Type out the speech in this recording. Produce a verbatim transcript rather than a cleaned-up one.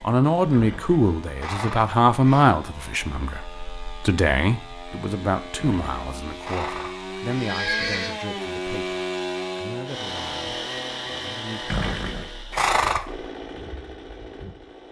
On an ordinary cool day, it is about half a mile to the fishmonger. Today, it was about two miles and a quarter. Then the ice began to drip to the paper, and in a little while,